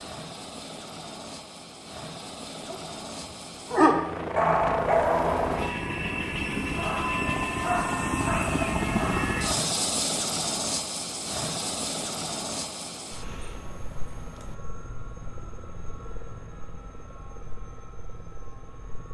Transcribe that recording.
(no speech)